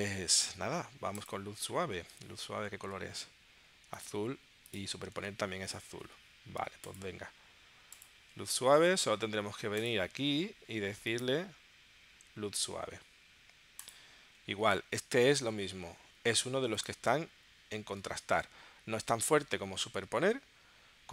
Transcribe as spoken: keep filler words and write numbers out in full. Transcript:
Pues nada, vamos con luz suave. Luz suave, ¿qué color es? Azul, y superponer también es azul. Vale, pues venga. Luz suave, solo tendremos que venir aquí y decirle luz suave. Igual, este es lo mismo. Es uno de los que están en contrastar. No es tan fuerte como superponer,